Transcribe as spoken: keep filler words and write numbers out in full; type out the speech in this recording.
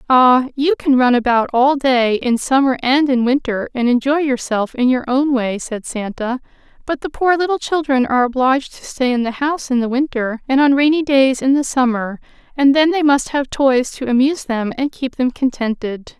Ah, uh, you can run about all day in summer and in winter and enjoy yourself in your own way," said Santa. "But the poor little children are obliged to stay in the house in the winter and on rainy days in the summer, and then they must have toys to amuse them and keep them contented."